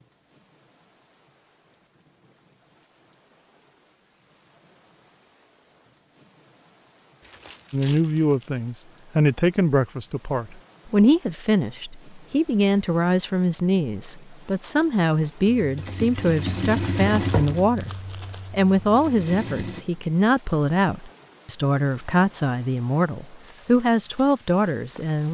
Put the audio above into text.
A new view of things, and had taken breakfast apart. When he had finished, he began to rise from his knees, but somehow his beard seemed to have stuck fast in the water, and with all his efforts he could not pull it out. Daughter of Kostiei the immortal, who has 12 daughters and